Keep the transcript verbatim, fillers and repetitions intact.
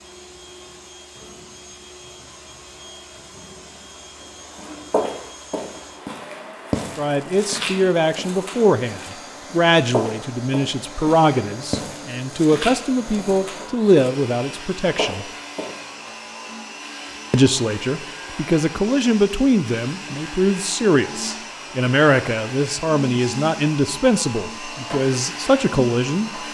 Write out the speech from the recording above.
Its sphere of action beforehand, gradually to diminish its prerogatives, and to accustom the people to live without its protection. Legislature, because a collision between them may prove serious. In America, this harmony is not indispensable, because such a collision